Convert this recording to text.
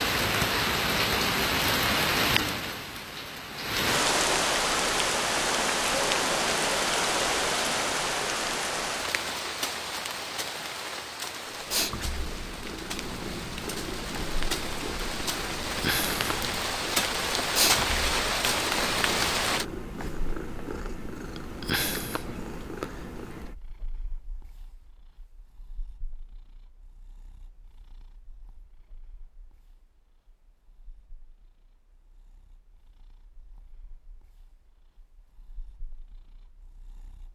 (no speech)